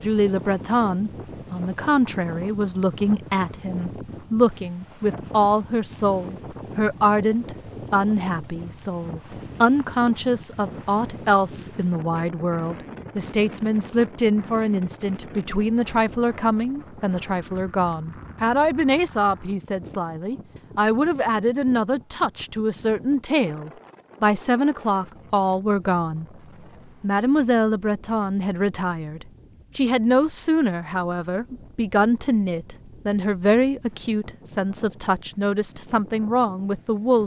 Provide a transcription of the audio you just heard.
Julie Le Breton, on the contrary, was looking at him, looking with all her soul, her ardent, unhappy soul, unconscious of aught else in the wide world. The statesman slipped in for an instant between the trifler coming and the trifler gone. "Had I been Æsop," he said slyly, "I would have added another touch to a certain tale." By 7 o'clock all were gone. Mademoiselle Le Breton had retired. She had no sooner, however, begun to knit than her very acute sense of touch noticed something wrong with the wool